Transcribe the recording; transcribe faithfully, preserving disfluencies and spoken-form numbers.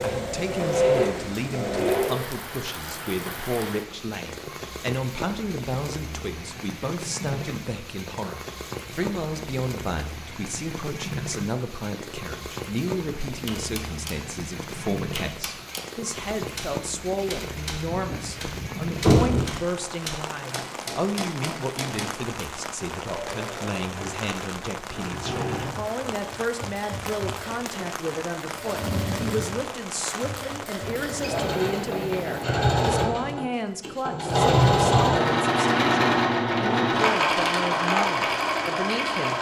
taking his hand to lead him to the clump of bushes where the poor wretch lay, and on parting the boughs and twigs, we both started back in horror. Three miles beyond Varney, we see approaching us another private carriage, nearly repeating the circumstances of the former case. His head felt swollen and enormous, on the point bursting wide. Oh, you meet what you do for the best, said the doctor, laying his hand on Jack Penny's shoulder. Following that first mad thrill of contact with it underfoot, he was lifted swiftly and irresistibly into the air. His clawing hands clutched something solid and substantial, and he pulled from the knowledge, but beneath him,